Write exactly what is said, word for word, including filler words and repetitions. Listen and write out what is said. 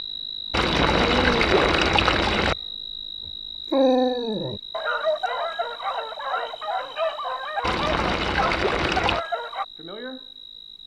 Familiar?